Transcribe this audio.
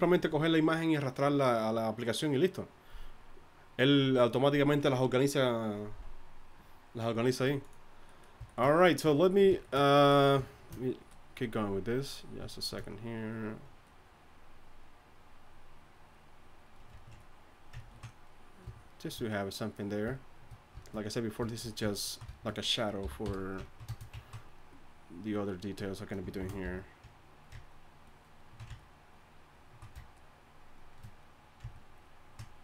Simplemente coger la imagen y arrastrarla a la aplicación y listo. Él automáticamente las organiza ahí. Alright, so let me keep going with this. Just a second here. Just to have something there. Like I said before, this is just like a shadow for the other details I'm going to be doing here.